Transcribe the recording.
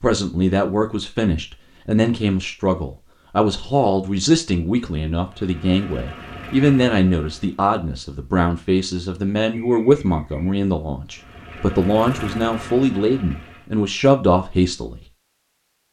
Presently that work was finished, and then came a struggle. I was hauled, resisting weakly enough, to the gangway. Even then I noticed the oddness of the brown faces of the men who were with Montgomery in the launch. But the launch was now fully laden, and was shoved off hastily.